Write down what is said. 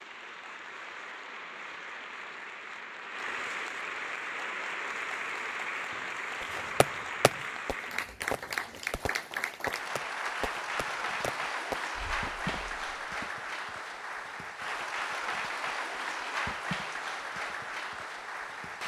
(no speech)